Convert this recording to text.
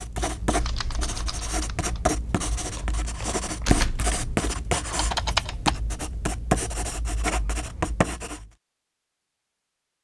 (no speech)